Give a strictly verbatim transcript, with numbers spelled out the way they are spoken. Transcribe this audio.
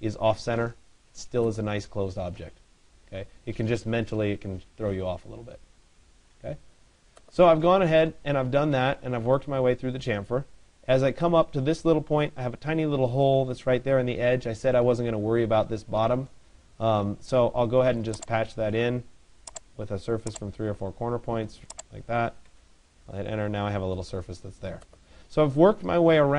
is off-center, it still is a nice closed object. Okay? It can just mentally, it can throw you off a little bit. Okay? So I've gone ahead and I've done that, and I've worked my way through the chamfer. As I come up to this little point, I have a tiny little hole that's right there on the edge. I said I wasn't going to worry about this bottom. Um, so I'll go ahead and just patch that in with a surface from three or four corner points, like that. I'll hit enter. Now I have a little surface that's there. So I've worked my way around